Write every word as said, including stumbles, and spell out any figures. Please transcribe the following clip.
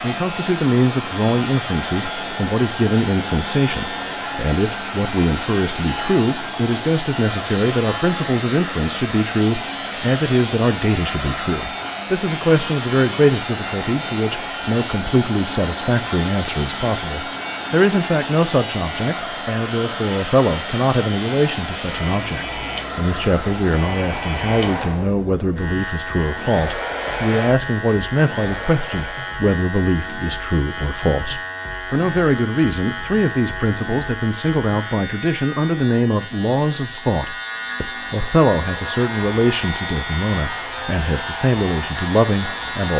may constitute the means of drawing inferences from what is given in sensation, and if what we infer is to be true, it is just as necessary that our principles of inference should be true as it is that our data should be true. This is a question of the very greatest difficulty to which no completely satisfactory answer is possible. There is in fact no such object, and therefore Othello cannot have any relation to such an object. In this chapter we are not asking how we can know whether a belief is true or false. We are asking what is meant by the question whether a belief is true or false. For no very good reason, three of these principles have been singled out by tradition under the name of laws of thought. Othello has a certain relation to Desdemona, and has the same relation to loving and